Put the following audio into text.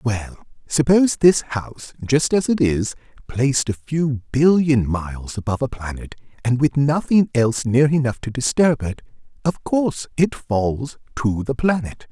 Well, suppose this house, just as it is, placed a few billion miles above a planet, and with nothing else near enough to disturb it, of course it falls to the planet.